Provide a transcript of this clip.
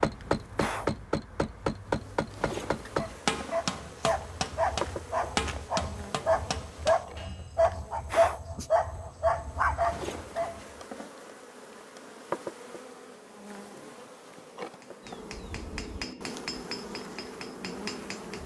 (no speech)